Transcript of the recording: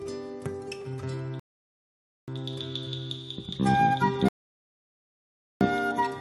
(no speech)